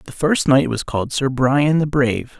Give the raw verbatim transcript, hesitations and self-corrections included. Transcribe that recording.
The first knight was called Sir Brian the Brave.